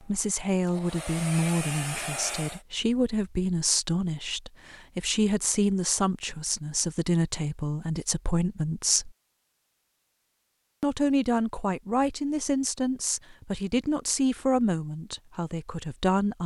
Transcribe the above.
Mrs. Hale would have been more than interested. She would have been astonished if she had seen the sumptuousness of the dinner table and its appointments. Not only done quite right in this instance, but he did not see for a moment how they could have done